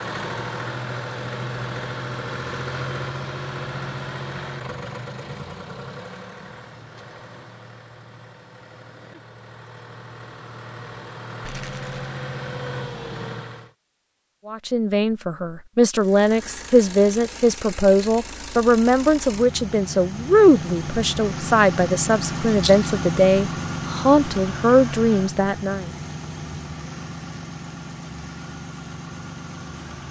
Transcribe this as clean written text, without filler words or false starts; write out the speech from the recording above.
Watch in vain for her. Mr. Lennox, his visit, his proposal, the remembrance of which had been so rudely pushed aside by the subsequent events of the day, haunted her dreams that night.